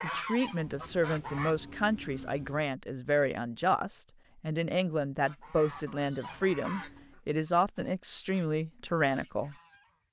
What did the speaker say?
The treatment of servants in most countries, I grant, is very unjust, and in England, that boasted land of freedom, it is often extremely tyrannical.